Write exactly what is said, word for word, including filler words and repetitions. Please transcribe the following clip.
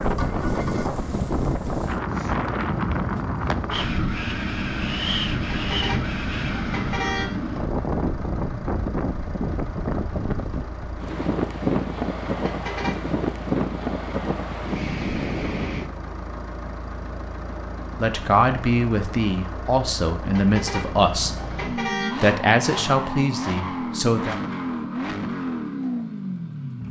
Let God be with thee also in the midst of us, that as it shall please thee, so that